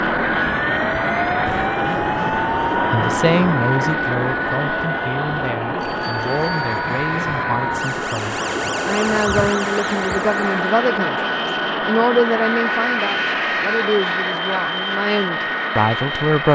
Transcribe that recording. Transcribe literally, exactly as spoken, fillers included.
And the same rosy glow poked here and there, and warmed their brazen hearts and souls. I am now going to look into the government of other countries, in order that I may find out what it is that is wrong in my own country. Rival to her brother.